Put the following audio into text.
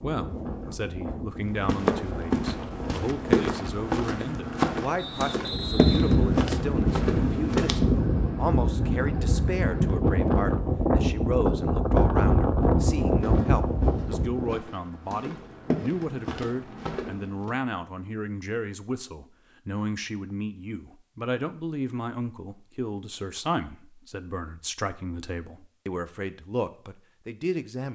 "Well," said he, looking down on the two ladies, "the whole case is over and ended." The wide prospect, so beautiful in the stillness but a few minutes ago, almost carried despair to her brave heart, as she rose and looked all round her, seeing no help. Miss Gilroy found the body, knew what had occurred, and then ran out on hearing Jerry's whistle, knowing she would meet you. "But I don't believe my uncle killed Sir Simon," said Bernard, striking the table. They were afraid to look, but they did examine